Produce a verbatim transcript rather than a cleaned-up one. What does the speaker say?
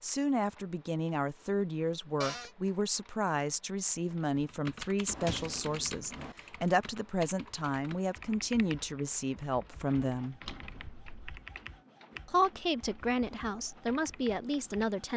Soon after beginning our third year's work, we were surprised to receive money from three special sources, and up to the present time we have continued to receive help from them. Hall Cave to Granite House. There must be at least another ten